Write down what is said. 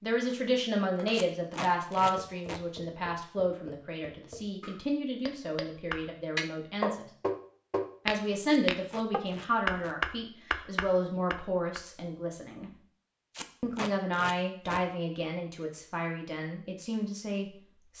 There is a tradition among the natives that the vast lava streams which in the past flowed from the crater to the sea continue to do so in the period of their remote ancestors. As we ascended, the flow became hotter under our feet, as well as more porous and glistening. Twinkling of an eye, diving again into its fiery den, it seemed to say,